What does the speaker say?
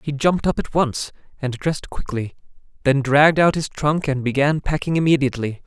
He jumped up at once and dressed quickly, then dragged out his trunk and began packing immediately.